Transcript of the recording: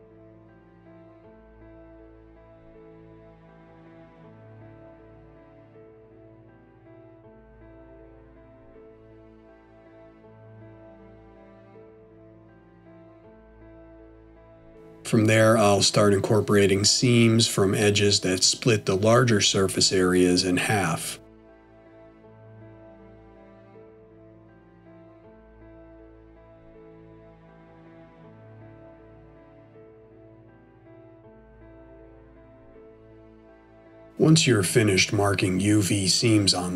From there, I'll start incorporating seams from edges that split the larger surface areas in half. Once you're finished marking UV seams on